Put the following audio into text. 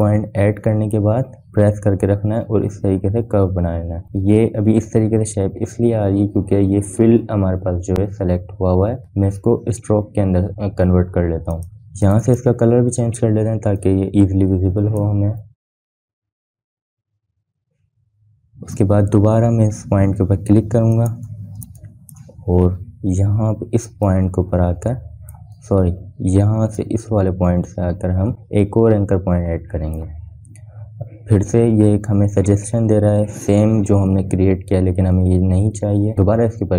Point add करने के बाद प्रेस करके रखना है और इस तरीके से कर्व बना लेना है। ये अभी इस तरीके से शेप इसलिए आ रही है क्योंकि ये फिल हमारे पास जो है सेलेक्ट हुआ है। मैं इसको स्ट्रोक के अंदर कन्वर्ट कर लेता हूँ। यहाँ से इसका कलर भी चेंज कर लेते हैं ताकि ये इजीली विजिबल हो हमें। उसके बाद दोबारा मैं इस पॉइंट के ऊपर क्लिक करूँगा और यहाँ पे इस पॉइंट के ऊपर आकर यहाँ से इस वाले पॉइंट से आकर हम एक और एंकर पॉइंट ऐड करेंगे। फिर से ये एक हमें सजेशन दे रहा है सेम जो हमने क्रिएट किया, लेकिन हमें ये नहीं चाहिए। दोबारा इसके ऊपर